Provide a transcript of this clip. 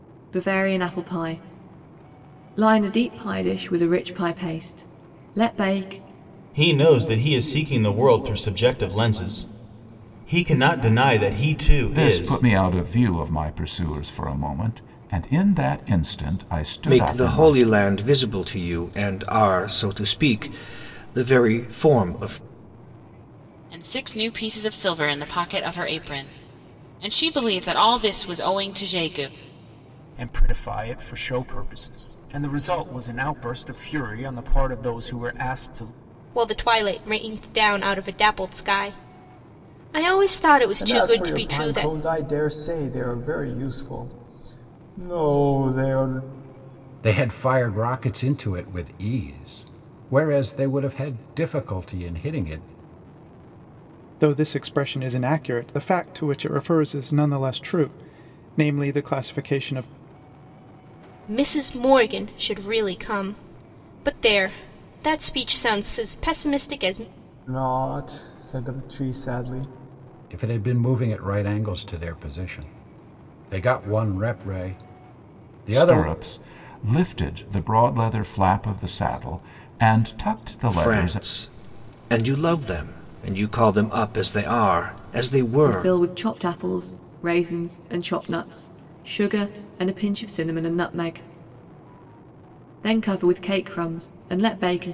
Bavarian Apple Pie. Line a deep pie dish with a rich pie paste. Let bake. He knows that he is seeking the world through subjective lenses. He cannot deny that he too is. This put me out of view of my pursuers for a moment, and in that instant I stood up. Make the Holy Land visible to you, and are, so to speak, the very form of... And 6 new pieces of silver in the pocket of her apron. And she believed that all this was owing to Jacob. And prettify it for show purposes. And the result was an outburst of fury on the part of those who were asked to... While the twilight rained down out of a dappled sky. I always thought it was too good to be true that... Cones, I dare say they are very useful. No, they are... They had fired rockets into it with ease, whereas they would have had difficulty in hitting it. Though this expression is inaccurate, the fact to which it refers is nonetheless true, namely the classification of... Mrs. Morgan should really come. But there, that speech sounds as pessimistic as... Not, said the tree sadly. If it had been moving at right angles to their position. They got one rep, Ray. The other... Stirrups lifted the broad leather flap of the saddle and tucked the letters... France. And you love them, and you call them up as they are, as they were. Fill with chopped apples, raisins, and chopped nuts, sugar, and a pinch of cinnamon and nutmeg. Then cover with cake crumbs, and let bake